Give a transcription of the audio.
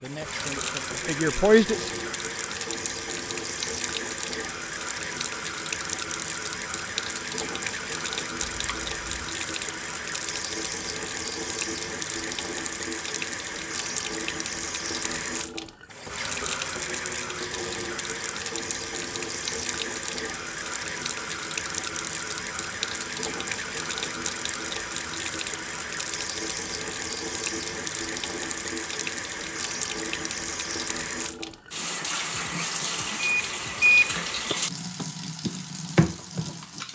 The next figure poised it.